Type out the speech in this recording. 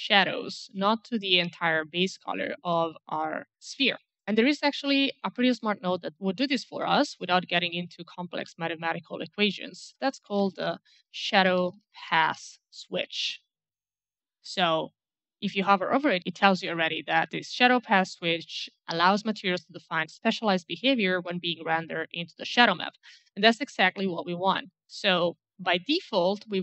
shadows, not to the entire base color of our sphere. And there is actually a pretty smart node that will do this for us without getting into complex mathematical equations. That's called the shadow path switch. So if you hover over it, it tells you already that this shadow path switch allows materials to define specialized behavior when being rendered into the shadow map. And that's exactly what we want. So by default, we